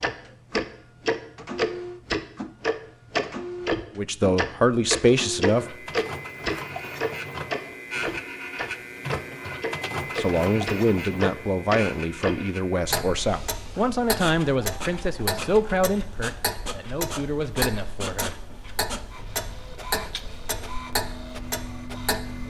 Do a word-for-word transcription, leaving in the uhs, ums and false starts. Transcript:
which, though hardly spacious enough, so long as the wind did not blow violently from either west or south. Once on a time, there was a princess who was so proud and pert that no tutor was good enough for her.